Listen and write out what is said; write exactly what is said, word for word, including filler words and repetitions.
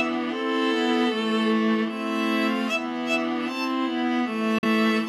(no speech)